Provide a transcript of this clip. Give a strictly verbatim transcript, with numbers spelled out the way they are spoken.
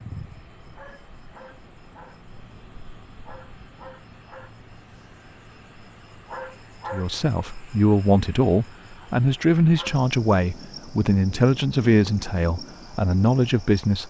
To yourself, you will want it all, and has driven his charge away with an intelligence of ears and tail and a knowledge of business